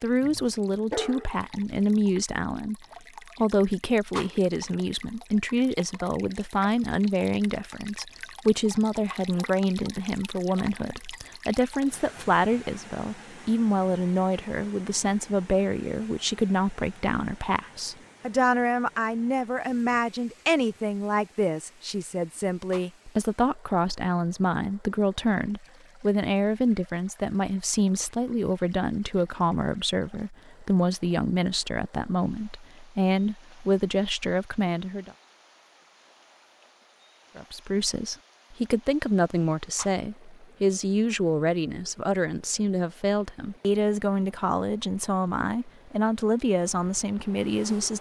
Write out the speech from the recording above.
The ruse was a little too patent and amused Alan, although he carefully hid his amusement and treated Isabel with the fine, unvarying deference which his mother had ingrained into him for womanhood, a deference that flattered Isabel, even while it annoyed her with the sense of a barrier which she could not break down or pass. "Adoniram, I never imagined anything like this," she said simply. As the thought crossed Alan's mind, the girl turned, with an air of indifference that might have seemed slightly overdone to a calmer observer than was the young minister at that moment, and, with a gesture of command to her daughter, up spruces. He could think of nothing more to say. His usual readiness of utterance seemed to have failed him. Ada is going to college, and so am I, and Aunt Olivia is on the same committee as Mrs.